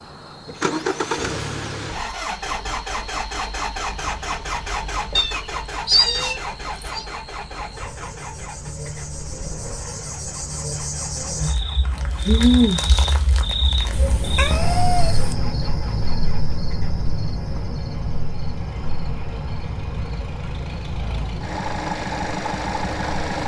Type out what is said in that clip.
(no speech)